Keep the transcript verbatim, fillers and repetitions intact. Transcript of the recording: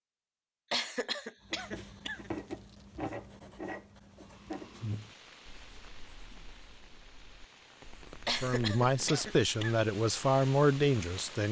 Confirmed my suspicion that it was far more dangerous than